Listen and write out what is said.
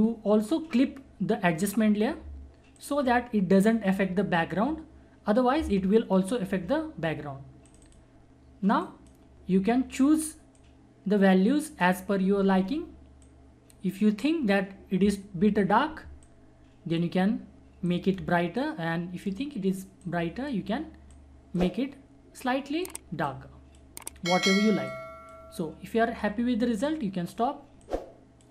You also clip the adjustment layer so that it doesn't affect the background, otherwise it will also affect the background. Now you can choose the values as per your liking. If you think that it is bit dark, then you can make it brighter, and if you think it is brighter, you can make it slightly darker, whatever you like. So if you are happy with the result, you can stop,